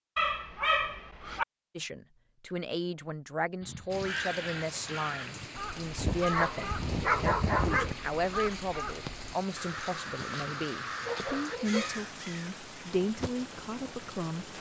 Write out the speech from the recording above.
To an age when dragons tore each other in their slime, we must fear nothing. That conclusion, however improbable, almost impossible it may be. The little king daintily caught up a crumb